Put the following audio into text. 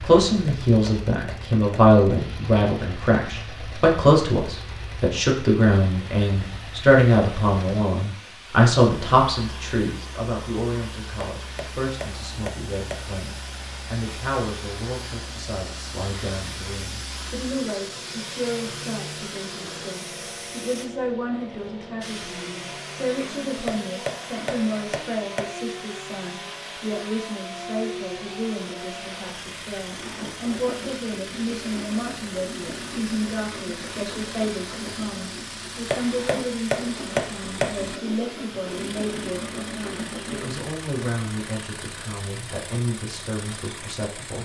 Close on the heels of that came a violent rattling crash, quite close to us, that shook the ground, and, starting out upon the lawn, I saw the tops of the trees about the oriental color burst into smoky red flame, and the towers were whirled to the side slide down the room. The blue light, the furious crash began to spin. It was as though one had built a tapestry. Sir Richard of Henry, sent from Maurice Frey, his sister's son, the aboriginal slave trade had ruined the Bristol House of Frey, and brought with him a commission in the marching regiment, thinking darkly of special favours to come. With some deliberate intention of coming first, he left the body and laid it behind. It was only round the edge of the common that any disturbance was perceptible.